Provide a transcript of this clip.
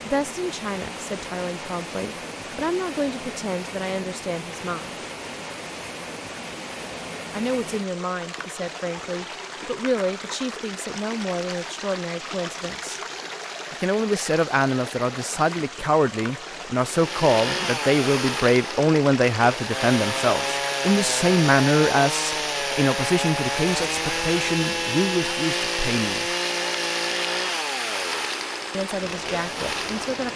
"Best in China," said Tarling promptly, "but I'm not going to pretend that I understand his mind." "I know what's in your mind," he said frankly, "but really, the Chief thinks it no more than an extraordinary coincidence. It can only be said of animals that are decidedly cowardly and are so called that they will be brave only when they have to defend themselves. In the same manner as, in opposition to the king's expectation, you refuse to pay me." He inside of his jacket and took out a